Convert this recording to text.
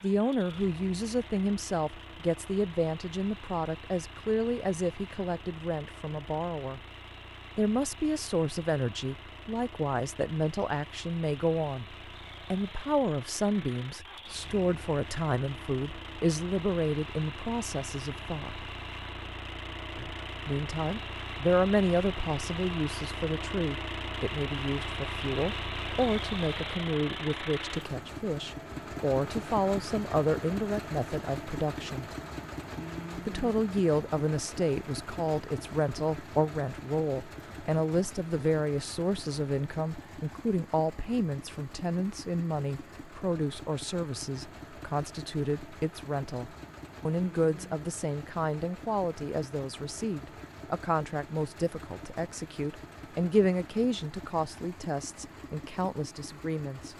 The owner who uses a thing himself gets the advantage in the product as clearly as if he collected rent from a borrower. There must be a source of energy, likewise, that mental action may go on, and the power of sunbeams, stored for a time in food, is liberated in the processes of thought. Meantime, there are many other possible uses for the tree. It may be used for fuel, or to make a canoe with which to catch fish, or to follow some other indirect method of production. The total yield of an estate was called its rental or rent roll, and a list of the various sources of income, including all payments from tenants in money, produce, or services, constituted its rental, when in goods of the same kind and quality as those received, a contract most difficult to execute, and giving occasion to costly tests and countless disagreements.